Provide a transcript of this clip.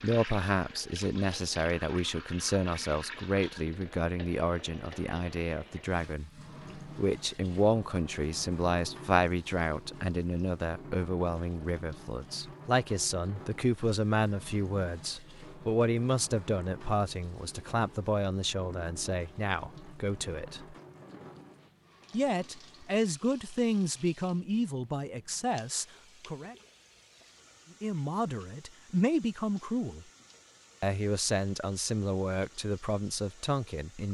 Nor perhaps is it necessary that we should concern ourselves greatly regarding the origin of the idea of the dragon, which in one country symbolized fiery drought and in another overwhelming river floods. Like his son, the Cooper was a man of few words, but what he must have done at parting was to clap the boy on the shoulder and say, "Now, go to it." Yet, as good things become evil by excess, correct, immoderate, may become cruel. He was sent on similar work to the province of Tonkin in